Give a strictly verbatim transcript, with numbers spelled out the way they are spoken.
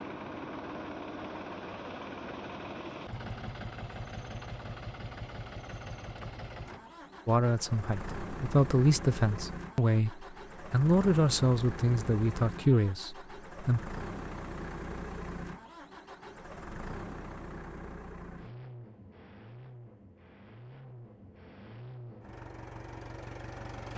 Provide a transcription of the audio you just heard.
Water at some height, without the least defense, away, and loaded ourselves with things that we thought curious, and